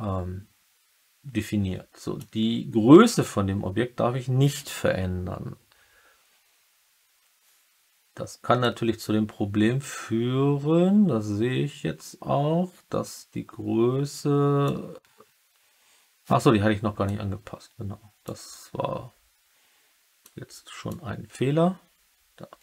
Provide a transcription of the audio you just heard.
definiert. So, die Größe von dem Objekt darf ich nicht verändern. Das kann natürlich zu dem Problem führen, das sehe ich jetzt auch, dass die Größe... Achso, die hatte ich noch gar nicht angepasst. Genau, das war jetzt schon ein Fehler. Da